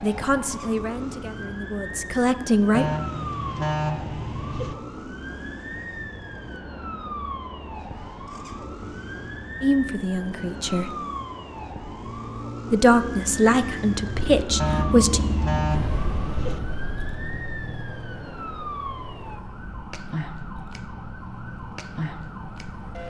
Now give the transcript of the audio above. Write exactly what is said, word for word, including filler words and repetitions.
They constantly ran together in the woods, collecting ripe... aim for the young creature. The darkness, like unto pitch, was to...